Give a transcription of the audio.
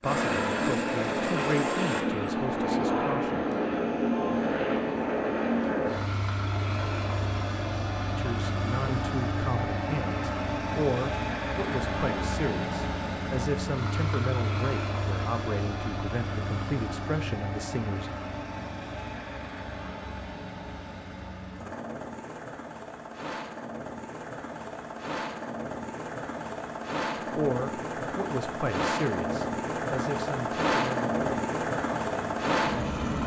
Possibly the cook paid too great heed to his hostess's caution. Choose none too competent hands, or, what was quite as serious, as if some temperamental brake were operating to prevent the complete expression of the singer's